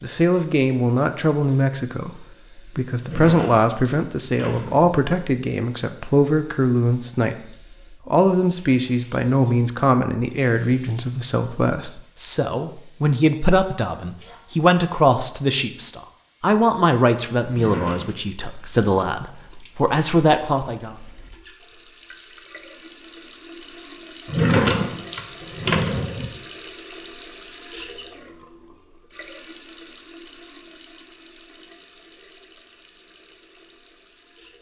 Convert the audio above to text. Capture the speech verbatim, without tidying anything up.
The sale of game will not trouble New Mexico, because the present laws prevent the sale of all protected game except plover, curlew, and snipe, all of them species by no means common in the arid regions of the Southwest. So, when he had put up Dobbin, he went across to the sheep stall. "I want my rights for that meal of ours which you took," said the lad, "for as for that cloth I got..."